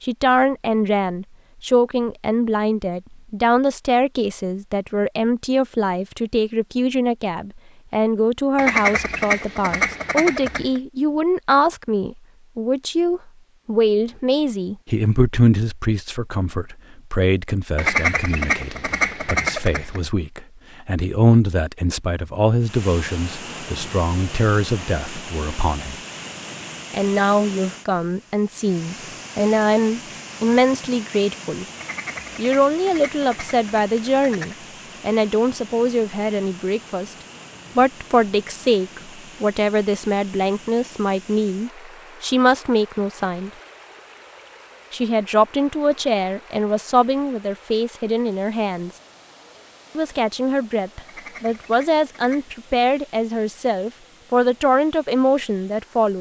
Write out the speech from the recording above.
She turned and ran, choking and blinded, down the staircases that were empty of life to take refuge in a cab and go to her house across the parks. "Oh, Dickie, you wouldn't ask me, would you?" wailed Maisie. He importuned his priests for comfort, prayed, confessed, and communicated, but his faith was weak, and he owned that, in spite of all his devotions, the strong terrors of death were upon him. "And now you've come and seen, and I'm immensely grateful. You're only a little upset by the journey, and I don't suppose you've had any breakfast. But for Dick's sake, whatever this mad blankness might mean, she must make no sign." She had dropped into a chair and was sobbing with her face hidden in her hands. She was catching her breath, but was as unprepared as herself for the torrent of emotion that followed.